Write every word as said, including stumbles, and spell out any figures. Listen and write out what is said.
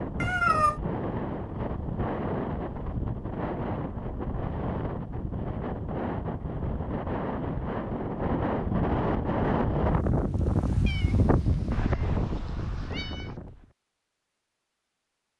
(no speech)